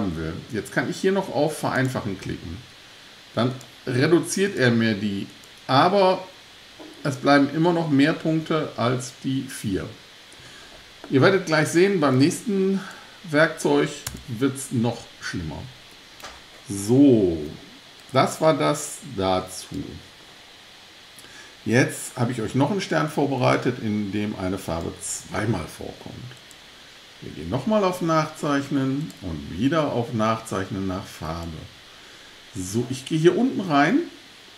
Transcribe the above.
will. Jetzt kann ich hier noch auf Vereinfachen klicken. Dann reduziert er mir die, aber es bleiben immer noch mehr Punkte als die 4. Ihr werdet gleich sehen, beim nächsten Werkzeug wird es noch schlimmer. So, das war das dazu. Jetzt habe ich euch noch einen Stern vorbereitet, in dem eine Farbe zweimal vorkommt. Wir gehen nochmal auf Nachzeichnen und wieder auf Nachzeichnen nach Farbe. So, ich gehe hier unten rein